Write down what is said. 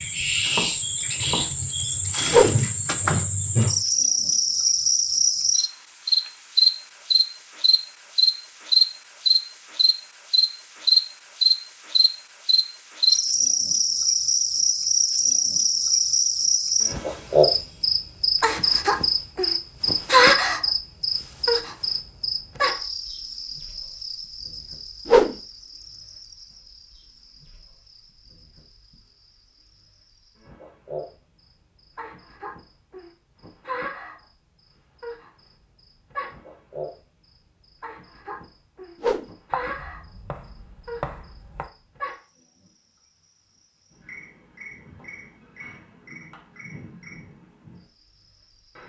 (no speech)